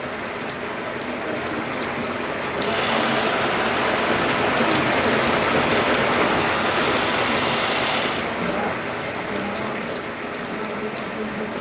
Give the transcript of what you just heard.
(no speech)